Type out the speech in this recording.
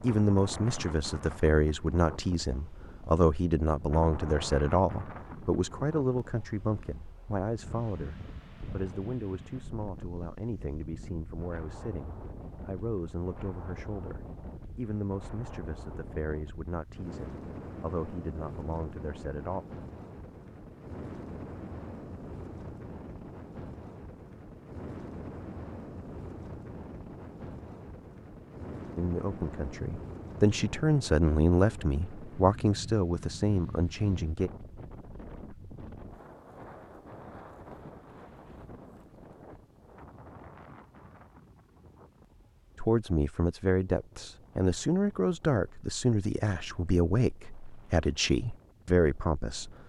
Even the most mischievous of the fairies would not tease him, although he did not belong to their set at all, but was quite a little country bumpkin. My eyes followed her, but as the window was too small to allow anything to be seen from where I was sitting, I rose and looked over her shoulder. Even the most mischievous of the fairies would not tease him, although he did not belong to their set at all. In the open country. Then she turned suddenly and left me, walking still with the same unchanging gait. Towards me from its very depths, and the sooner it grows dark, the sooner the ash will be awake, added she, very pompous,